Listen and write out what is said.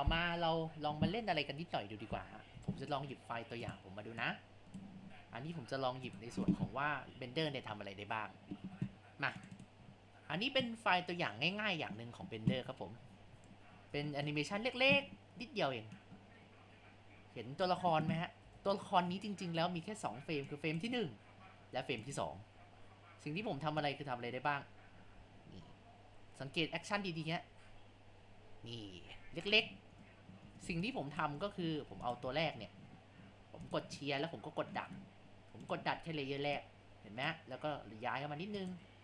ต่อมาเราลองมาเล่นอะไรกันนิดหน่อยดูดีกว่าฮะผมจะลองหยิบไฟล์ตัวอย่างผมมาดูนะอันนี้ผมจะลองหยิบในส่วนของว่า Blender เนี่ยทำอะไรได้บ้างมาอันนี้เป็นไฟล์ตัวอย่างง่ายๆอย่างหนึ่งของ Blender ครับผมเป็นแอนิเมชันเล็กๆนิดเดียวเองเห็นตัวละครไหมฮะตัวละครนี้จริงๆแล้วมีแค่2เฟรมคือเฟรมที่1และเฟรมที่2สิ่งที่ผมทำอะไรคือทำอะไรได้บ้างนี่สังเกตแอคชั่นดีๆฮะนี่เล็กๆสิ่งที่ผมทำก็คือผมเอาตัวแรกเนี่ยผมกดเชียร์แล้วผมก็กดดันผมกดดันแค่เลเยอร์แรกเห็นไหมแล้วก็ย้ายเข้ามานิดนึง